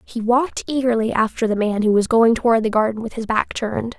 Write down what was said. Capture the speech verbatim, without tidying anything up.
He walked eagerly after the man who was going toward the garden with his back turned.